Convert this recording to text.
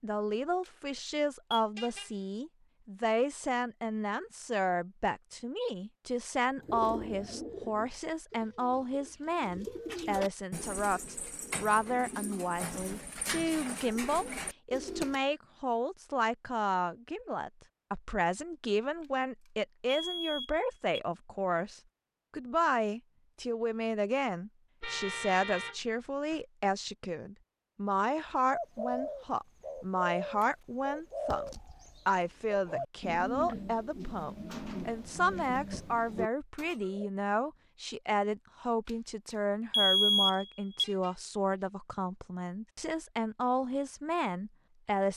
the little fishes of the sea, they sent an answer back to me to send all his horses and all his men, Alice interrupted, rather unwisely. To gimble is to make holes like a gimlet. A present given when it isn't your birthday, of course. Goodbye, till we meet again, she said as cheerfully as she could. My heart went hot, my heart went thump. I feel the kettle at the pump. And some eggs are very pretty, you know, she added, hoping to turn her remark into a sort of a compliment. And all his men, Alice